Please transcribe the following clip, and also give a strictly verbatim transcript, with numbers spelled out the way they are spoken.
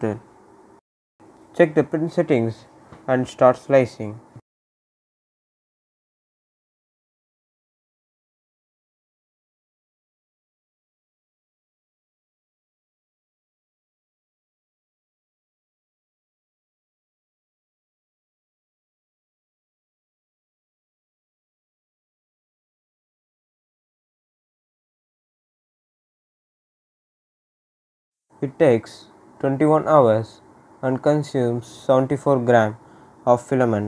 Then check the print settings and start slicing. It takes twenty-one hours and consumes seventy-four grams of filament.